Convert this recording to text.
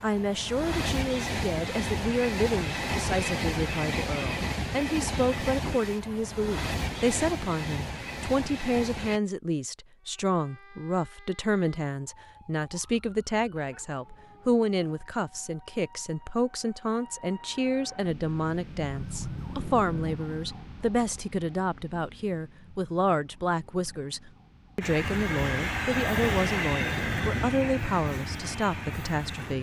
"I am as sure that she is dead as that we are living," decisively replied the Earl, and he spoke but according to his belief. They set upon him, 20 pairs of hands at least, strong, rough, determined hands, not to speak of the Tagrag's help, who went in with cuffs and kicks and pokes and taunts and cheers and a demonic dance. A farm laborer's, the best he could adopt about here, with large black whiskers. Drake and the lawyer, for the other was a lawyer, were utterly powerless to stop the catastrophe.